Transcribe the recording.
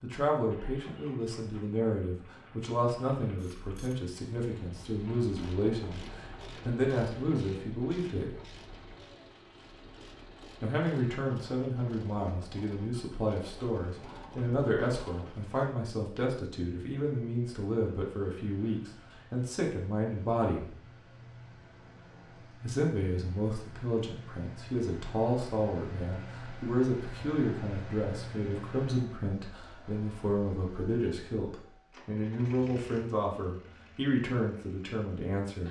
The traveler patiently listened to the narrative, which lost nothing of its portentous significance through Musa's relation, and then asked Musa if he believed it. Now, having returned 700 miles to get a new supply of stores and another escort, I find myself destitute of even the means to live but for a few weeks, and sick in mind and body. Asimbe is a most intelligent prince. He is a tall, stalwart man who wears a peculiar kind of dress made of crimson print in the form of a prodigious kilt. When innumerable friends offer, he returns the determined answer,